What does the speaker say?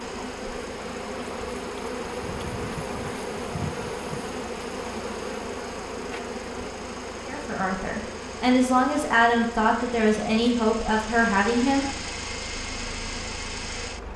For Arthur. And as long as Adam thought that there was any hope of her having him,